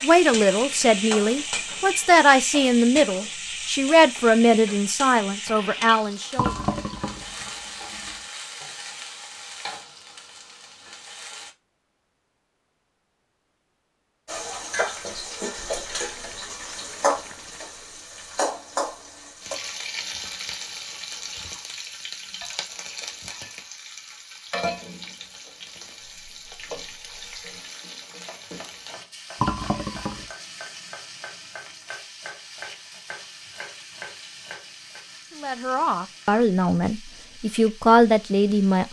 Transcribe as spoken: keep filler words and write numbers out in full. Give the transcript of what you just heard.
"Wait a little," said Neelie. "What's that I see in the middle?" She read for a minute in silence over Alan's shoulder. Let her off. Sorry, Norman. If you call that lady my